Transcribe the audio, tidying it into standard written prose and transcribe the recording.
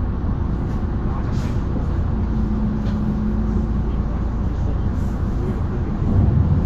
(no speech)